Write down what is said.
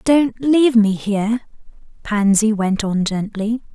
"Don't leave me here," Pansy went on gently.